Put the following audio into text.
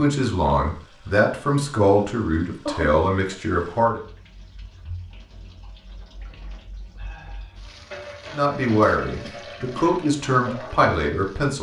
inches long, that from skull to root of tail a mixture of hard. Not be wary. The coat is termed pilate or pencil.